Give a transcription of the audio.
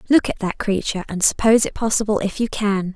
Look at that creature and suppose it possible if you can.